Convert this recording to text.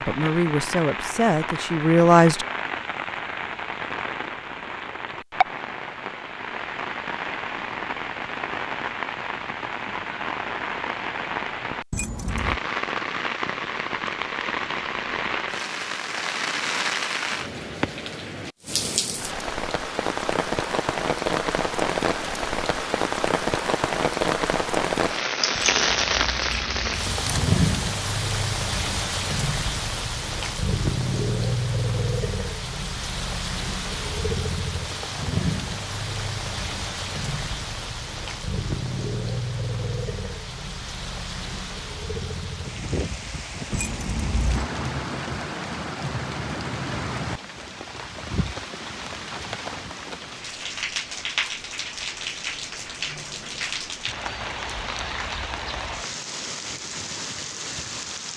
But Marie was so upset that she realized